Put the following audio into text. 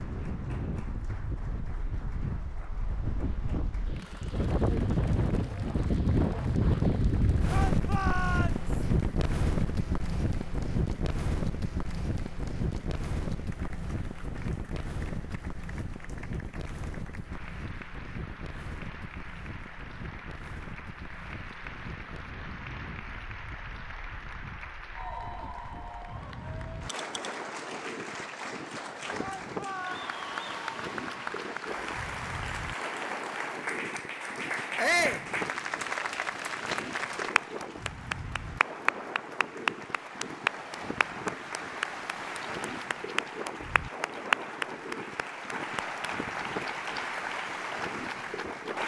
(no speech)